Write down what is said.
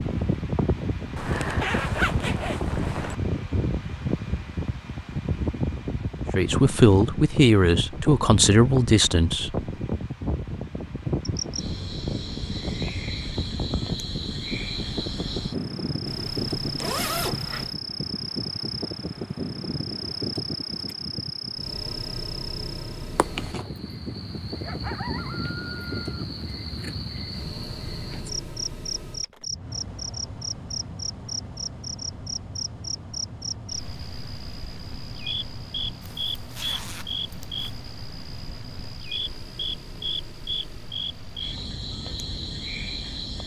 Streets were filled with hearers to a considerable distance.